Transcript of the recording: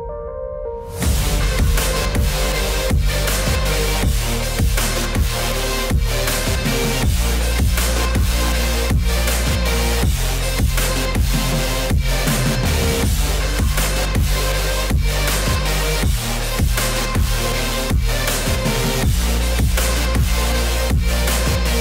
(no speech)